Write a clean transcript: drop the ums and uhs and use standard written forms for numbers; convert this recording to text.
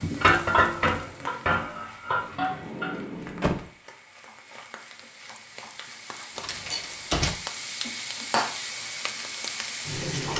(no speech)